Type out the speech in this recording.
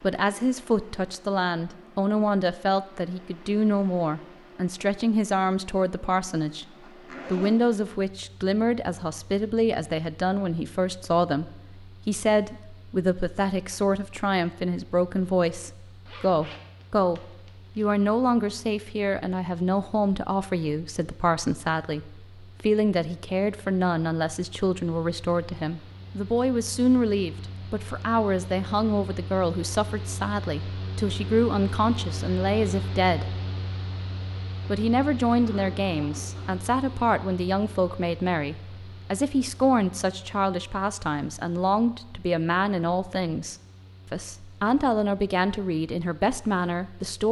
But as his foot touched the land, Onawandah felt that he could do no more, and stretching his arms toward the parsonage, the windows of which glimmered as hospitably as they had done when he first saw them, he said, with a pathetic sort of triumph in his broken voice, "Go, go. You are no longer safe here, and I have no home to offer you," said the parson sadly, feeling that he cared for none unless his children were restored to him. The boy was soon relieved, but for hours they hung over the girl, who suffered sadly, till she grew unconscious and lay as if dead. But he never joined in their games, and sat apart when the young folk made merry, as if he scorned such childish pastimes, and longed to be a man in all things. Aunt Eleanor began to read in her best manner the story